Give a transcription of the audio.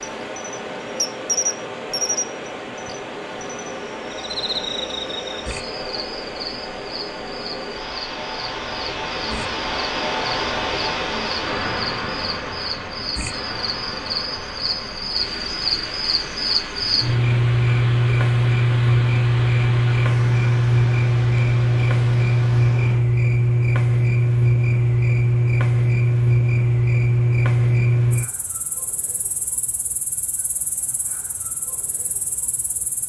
(no speech)